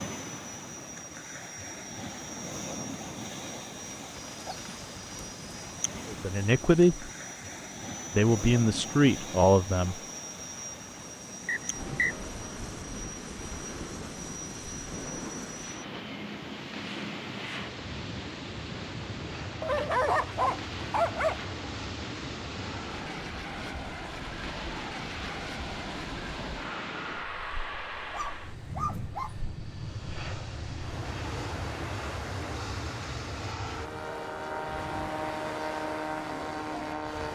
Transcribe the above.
An iniquity? They will be in the street, all of them.